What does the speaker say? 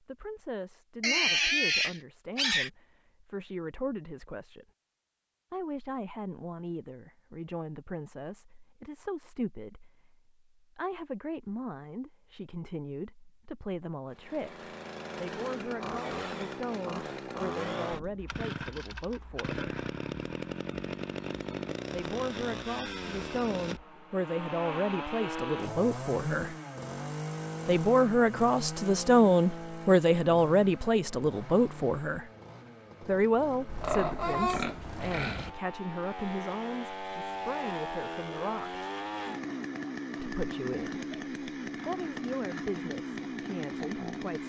The princess did not appear to understand him, for she retorted his question. "I wish I hadn't one either," rejoined the princess. "It is so stupid. I have a great mind," she continued, "to play them all a trick." They bore her across to the stone, where they had already placed a little boat for her. They bore her across to the stone, where they had already placed a little boat for her. They bore her across to the stone, where they had already placed a little boat for her. "Very well," said the prince, and catching her up in his arms, he sprang with her from the rock. "To put you in." "That is your business," she answered, quite